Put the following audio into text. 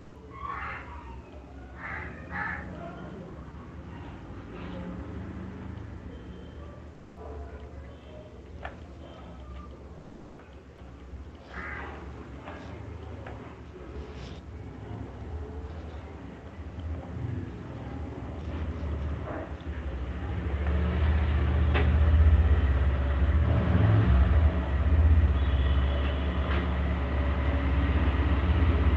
(no speech)